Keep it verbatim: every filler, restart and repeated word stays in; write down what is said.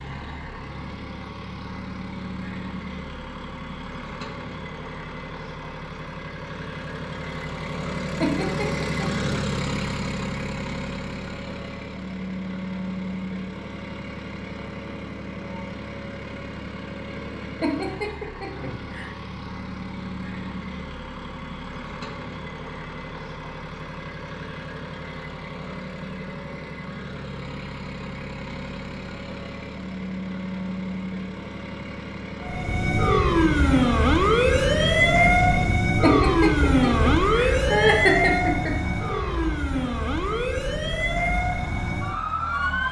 (no speech)